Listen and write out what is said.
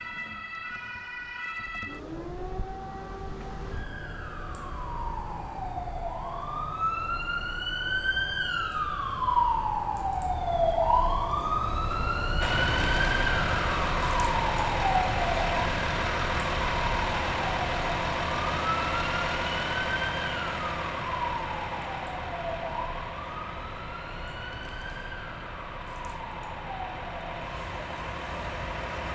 (no speech)